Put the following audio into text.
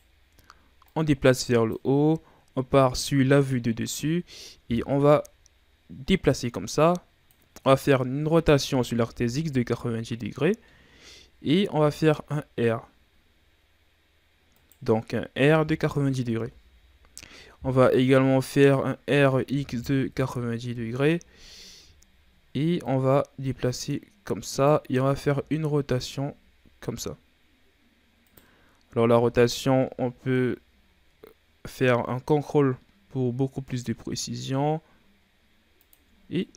On déplace vers le haut, on part sur la vue de dessus et on va déplacer comme ça. On va faire une rotation sur l'artère X de 90 degrés et on va faire un R. Donc un R de 90 degrés. On va également faire un RX de 90 degrés et on va déplacer comme ça et on va faire une rotation comme ça. Alors la rotation, on peut faire un contrôle pour beaucoup plus de précision. Et